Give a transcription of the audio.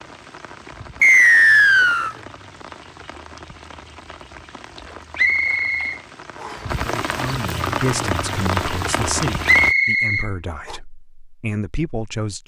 Distance coming towards the sea, the emperor died, and the people chose